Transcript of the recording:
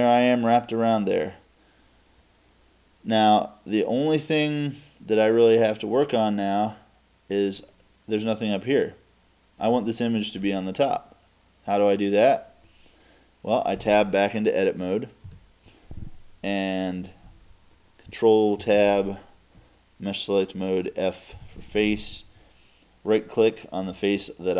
I am wrapped around there. Now, the only thing that I really have to work on now is there's nothing up here. I want this image to be on the top. How do I do that? Well, I tab back into edit mode and Control Tab, Mesh Select Mode, F for face. Right click on the face that